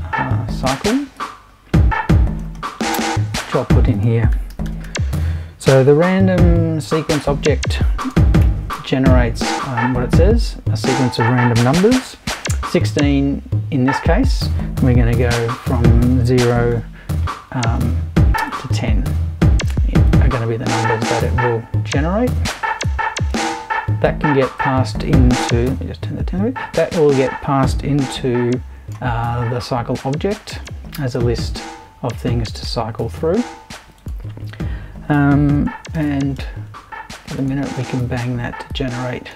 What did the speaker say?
cycle, which I'll put in here. So the random sequence object generates what it says, a sequence of random numbers, 16 in this case. We're going to go from 0 to 10 are going to be the numbers that it will generate. That can get passed into, just turn the down a bit, that will get passed into the cycle object as a list of things to cycle through. And for the minute we can bang that to generate